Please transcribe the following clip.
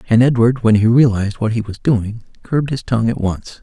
and Edward, when he realized what he was doing, curbed his tongue at once.